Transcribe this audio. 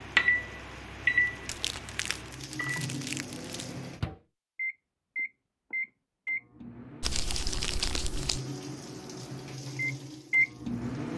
(no speech)